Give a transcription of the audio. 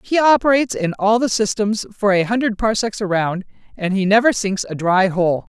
He operates in all the systems for 100 parsecs around, and he never sinks a dry hole.